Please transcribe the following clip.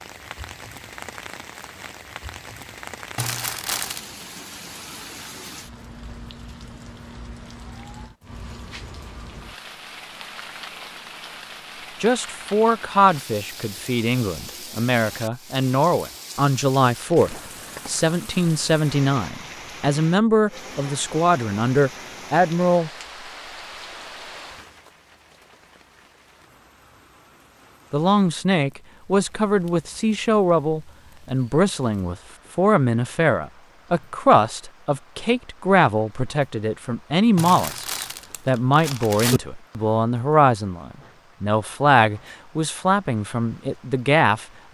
Just 4 codfish could feed England, America, and Norway. On July 4th, 1779, as a member of the squadron under Admiral the Long Snake was covered with seashell rubble and bristling with foraminifera. A crust of caked gravel protected it from any mollusks that might bore into it. On the horizon line, no flag was flapping from the gaff